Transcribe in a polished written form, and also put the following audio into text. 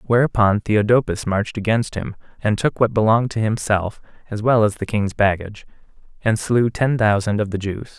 Whereupon Theodopus marched against him, and took what belonged to himself, as well as the king's baggage, and slew 10,000 of the Jews.